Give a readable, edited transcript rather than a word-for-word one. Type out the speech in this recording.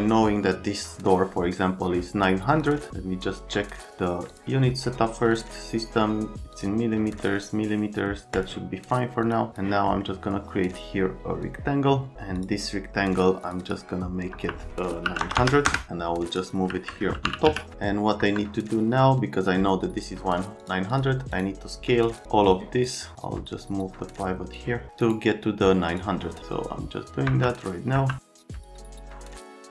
Knowing that this door, for example, is 900, let me just check the unit setup first. System, it's in millimeters, that should be fine for now. And now I'm just gonna create here a rectangle, and this rectangle I'm just gonna make it 900, and I will just move it here on top. And what I need to do now, because I know that this is 900, I need to scale all of this. I'll just move the pivot here to get to the 900. So I'm just doing that right now.